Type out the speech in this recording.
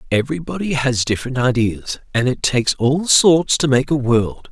Everybody has different ideas, and it takes all sorts to make a world.